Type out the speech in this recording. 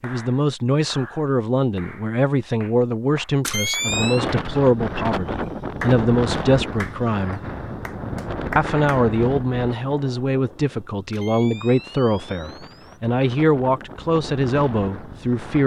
It was the most noisome quarter of London, where everything wore the worst impress of the most deplorable poverty and of the most desperate crime. Half an hour the old man held his way with difficulty along the great thoroughfare, and I here walked close at his elbow through fear